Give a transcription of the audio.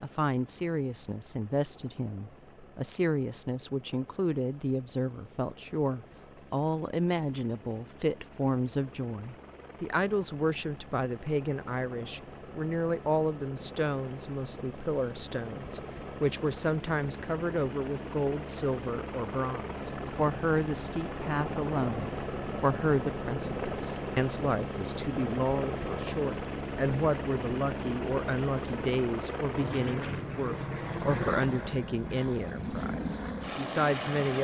A fine seriousness invested him, a seriousness which included, the observer felt sure, all imaginable fit forms of joy. The idols worshipped by the pagan Irish were nearly all of them stones, mostly pillar stones, which were sometimes covered over with gold, silver, or bronze. For her the steep path alone, for her the precipice. Man's life was to be long or short, and what were the lucky or unlucky days for beginning work or for undertaking any enterprise, besides many